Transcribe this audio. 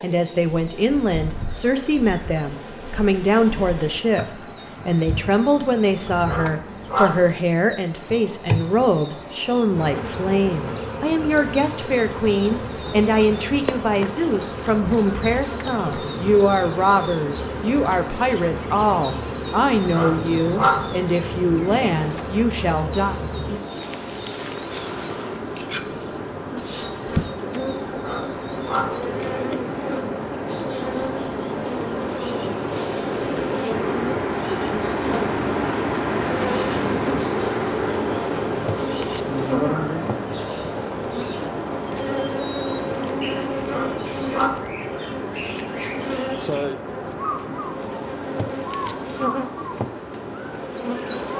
And as they went inland, Circe met them, coming down toward the ship. And they trembled when they saw her, for her hair and face and robes shone like flame. I am your guest, fair queen, and I entreat you by Zeus, from whom prayers come. You are robbers, you are pirates all. I know you, and if you land, you shall die. So